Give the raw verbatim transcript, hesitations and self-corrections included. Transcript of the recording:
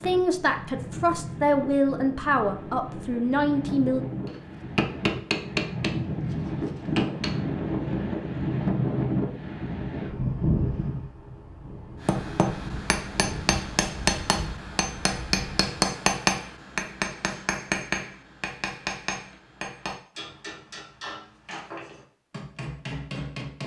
Things that could thrust their will and power up through ninety mil...